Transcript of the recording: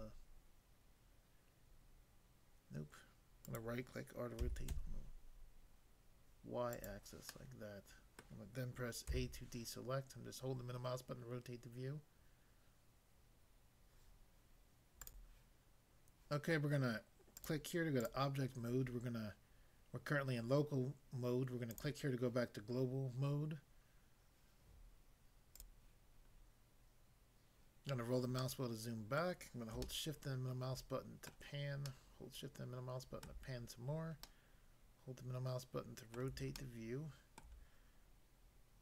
Nope. I'm gonna right click auto rotate on the Y axis like that. I'm gonna then press A to deselect. I'm just holding the middle mouse button to rotate the view. Okay, we're gonna click here to go to object mode. We're currently in local mode. We're gonna click here to go back to global mode. I'm gonna roll the mouse wheel to zoom back. I'm gonna hold shift and middle mouse button to pan. Hold shift and middle mouse button to pan some more. Hold the middle mouse button to rotate the view.